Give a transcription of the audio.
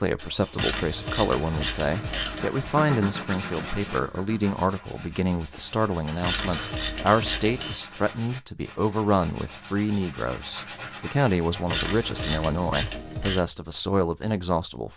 A perceptible trace of color, one would say, yet we find in the Springfield paper a leading article beginning with the startling announcement, "Our state is threatened to be overrun with free Negroes." The county was one of the richest in Illinois, possessed of a soil of inexhaustible